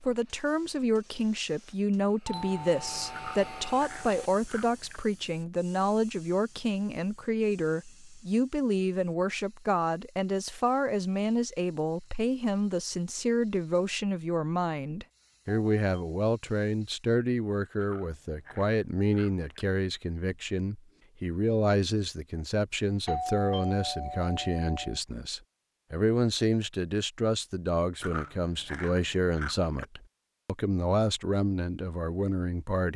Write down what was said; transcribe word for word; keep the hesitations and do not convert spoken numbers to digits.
For the terms of your kingship you know to be this, that taught by orthodox preaching the knowledge of your King and Creator, you believe and worship God, and as far as man is able, pay him the sincere devotion of your mind. Here we have a well-trained, sturdy worker with a quiet meaning that carries conviction. He realizes the conceptions of thoroughness and conscientiousness. Everyone seems to distrust the dogs when it comes to Glacier and Summit. Welcome the last remnant of our wintering party.